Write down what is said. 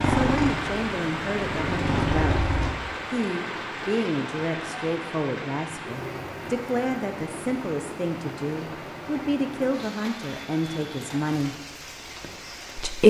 So when the chamberlain heard of the hunter's wealth, he, being a direct, straightforward rascal, declared that the simplest thing to do would be to kill the hunter and take his money.